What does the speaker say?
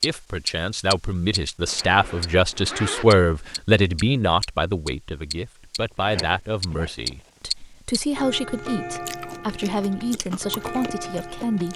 If perchance thou permittest the staff of justice to swerve, let it be not by the weight of a gift, but by that of mercy. To see how she could eat, after having eaten such a quantity of candy,